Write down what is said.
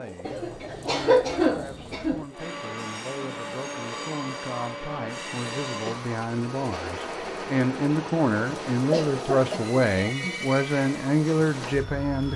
Grab some torn paper and a load of a broken phone pipe was visible behind the bars. And in the corner, and rather thrust away, was an angular japanned